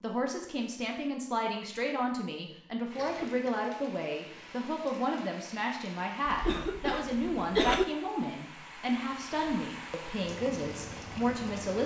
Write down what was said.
The horses came stamping and sliding straight onto me, and before I could wriggle out of the way, the hoof of one of them smashed in my hat. That was a new one that I came home in, and half stunned me. Paying visits, more to Miss Elizabeth